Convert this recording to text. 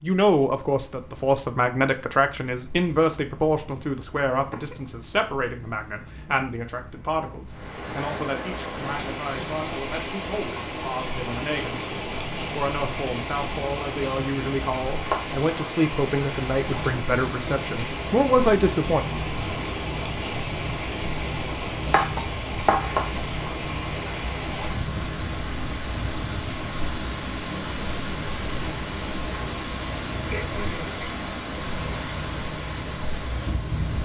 You know, of course, that the force of magnetic attraction is inversely proportional to the square of the distances separating the magnet and the attracted particles, and also that each magnetized particle has two poles, a positive and a negative, or a North Pole and South Pole, as they are usually called. I went to sleep hoping that the night would bring better reception, nor was I disappointed.